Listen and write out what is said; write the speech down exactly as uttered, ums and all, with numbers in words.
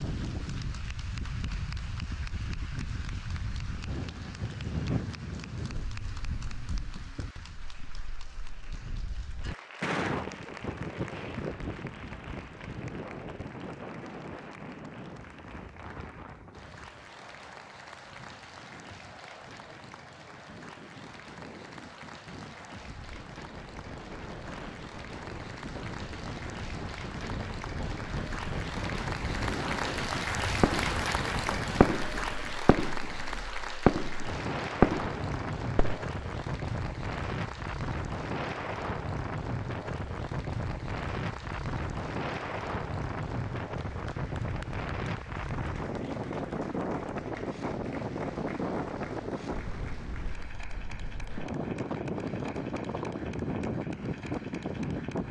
(no speech)